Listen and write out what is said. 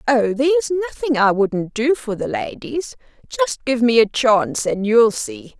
Oh, there's nothing I wouldn't do for the ladies. Just give me a chance and you'll see.